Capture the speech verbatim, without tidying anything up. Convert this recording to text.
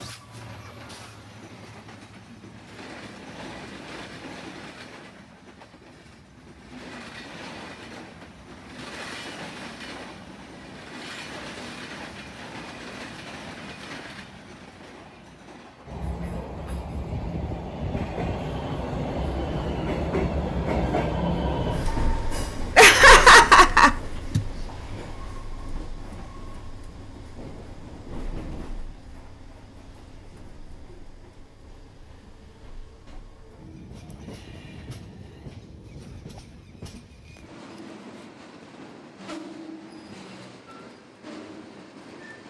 (no speech)